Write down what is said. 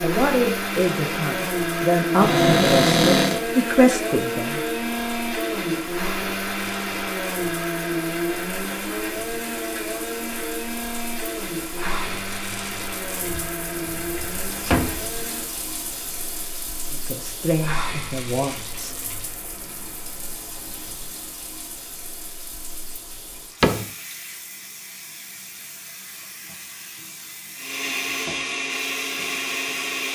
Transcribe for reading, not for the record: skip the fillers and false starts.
What is the time when Optimus requested them? The strength of the walls.